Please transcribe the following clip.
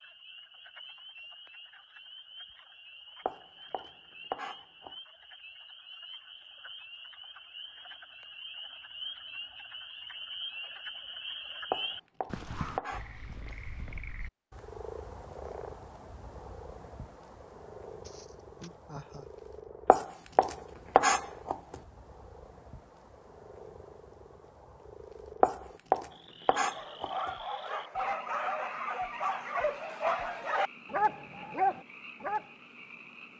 (no speech)